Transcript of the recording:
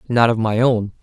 not of my own.